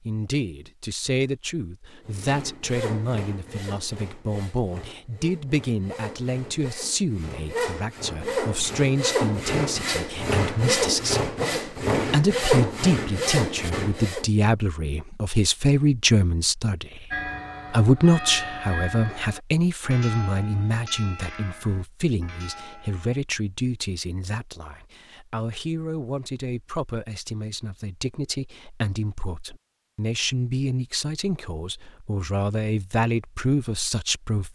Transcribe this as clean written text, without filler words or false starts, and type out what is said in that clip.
Indeed, to say the truth, that trait of mind in the philosophic bonbon did begin at length to assume a character of strange intensity and mysticism, and appeared deeply tinctured with the diablerie of his fiery German study. I would not, however, have any friend of mine imagine that in fulfilling his hereditary duties in that line, our hero wanted a proper estimation of their dignity and importance. Nation be an exciting cause, or rather a valid proof of such profound